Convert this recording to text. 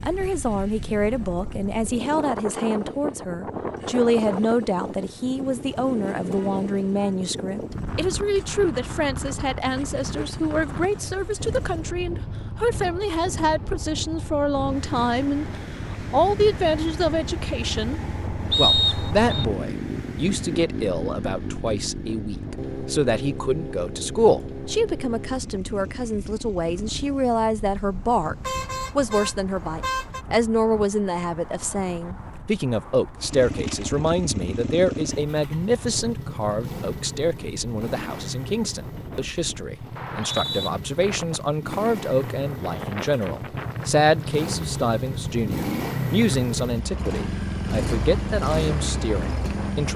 Under his arm he carried a book, and as he held out his hand towards her, Julia had no doubt that he was the owner of the wandering manuscript. It is really true that Frances had ancestors who were of great service to the country, and her family has had positions for a long time, and all the advantages of education. Well, that boy used to get ill about twice a week, so that he couldn't go to school. She had become accustomed to her cousin's little ways, and she realized that her bark was worse than her bite, as Norma was in the habit of saying. Speaking of oak staircases reminds me that there is a magnificent carved oak staircase in one of the houses in Kingston. English history, instructive observations on carved oak and life in general, sad case of Stuyvesant Jr., musings on antiquity, I forget that I am steering.